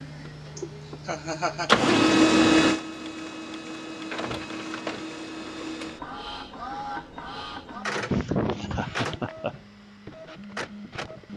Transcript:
(no speech)